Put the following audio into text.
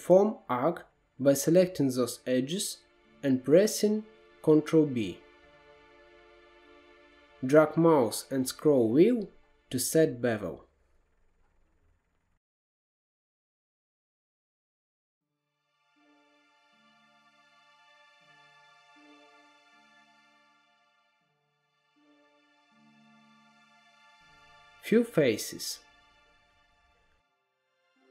form arc by selecting those edges and pressing Ctrl B. Drag mouse and scroll wheel to set bevel. Few faces.